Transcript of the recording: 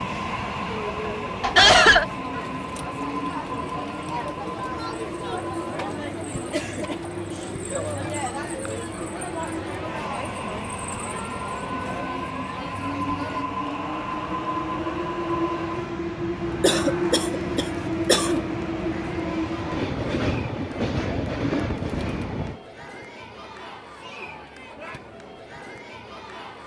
(no speech)